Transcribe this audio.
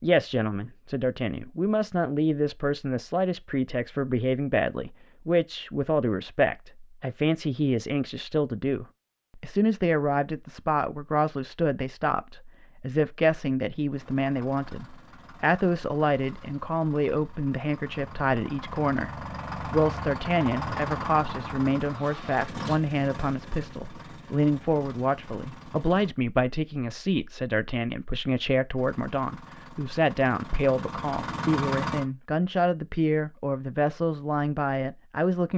"Yes, gentlemen," said D'Artagnan, "we must not leave this person the slightest pretext for behaving badly, which, with all due respect, I fancy he is anxious still to do." As soon as they arrived at the spot where Groslow stood, they stopped, as if guessing that he was the man they wanted. Athos alighted and calmly opened the handkerchief tied at each corner, whilst D'Artagnan, ever cautious, remained on horseback with one hand upon his pistol, leaning forward watchfully. "Oblige me by taking a seat," said D'Artagnan, pushing a chair toward Mordaunt, who sat down, pale but calm. "We were within gunshot of the pier or of the vessels lying by it. I was looking